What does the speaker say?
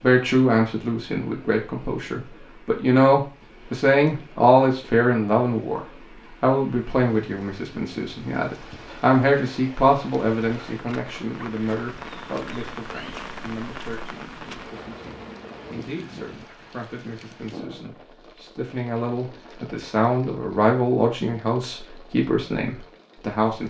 "Very true," answered Lucian with great composure. "But you know the saying, all is fair in love and war. I will be plain with you, Mrs. Bensusan," he added. "I am here to seek possible evidence in connection with the murder of Mr. Frank, number 13. "Indeed, sir," grunted Mrs. Bensusan, stiffening a little at the sound of a rival lodging-house keeper's name. "The house in